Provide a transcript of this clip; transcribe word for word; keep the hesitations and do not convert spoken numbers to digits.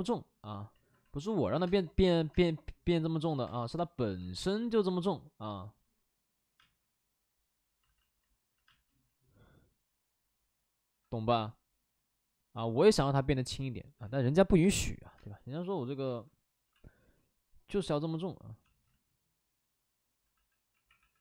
重啊，不是我让它变变变变这么重的啊，是它本身就这么重啊。懂吧？啊，我也想让它变得轻一点啊，但人家不允许啊，对吧？人家说我这个就是要这么重啊。